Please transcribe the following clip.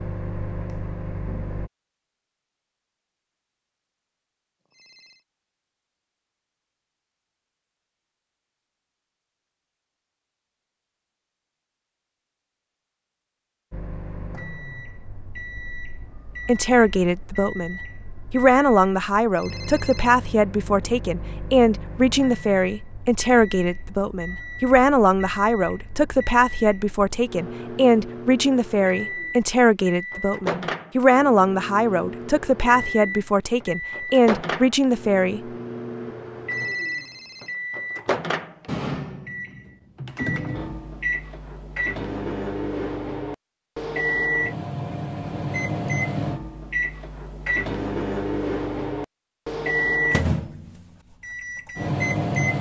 interrogated the boatman. He ran along the high road, took the path he had before taken, and, reaching the ferry, interrogated the boatman. He ran along the high road, took the path he had before taken, and, reaching the ferry, interrogated the boatman. He ran along the high road, took the path he had before taken, and, reaching the ferry,